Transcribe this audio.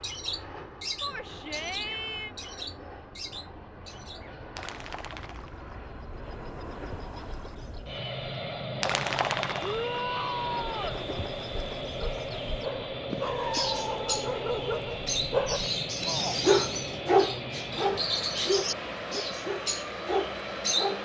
For shame!